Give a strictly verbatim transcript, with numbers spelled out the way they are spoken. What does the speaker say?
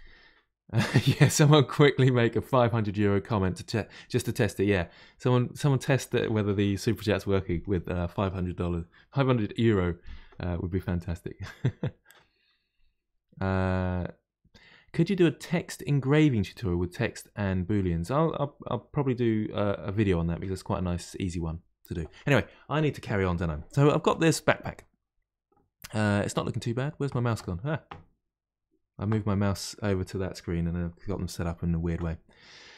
Uh, yeah, someone quickly make a five hundred euro comment to te just to test it. Yeah, someone someone test it, whether the super chat's working with uh, five hundred dollars, five hundred euro uh, would be fantastic. uh, could you do a text engraving tutorial with text and booleans? I'll I'll, I'll probably do uh, a video on that because it's quite a nice, easy one to do. Anyway, I need to carry on, don't I? So I've got this backpack. Uh, it's not looking too bad. Where's my mouse gone? Ah. I moved my mouse over to that screen and I've got them set up in a weird way.